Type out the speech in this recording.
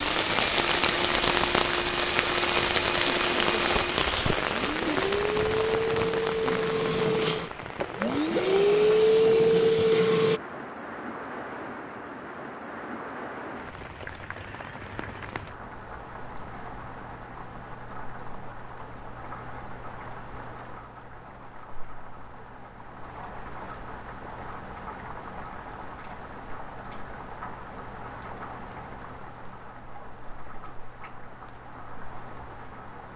(no speech)